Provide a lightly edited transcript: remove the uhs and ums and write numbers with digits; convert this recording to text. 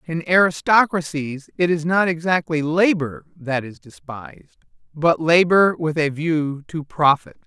In aristocracies, it is not exactly labor that is despised, but labor with a view to profit.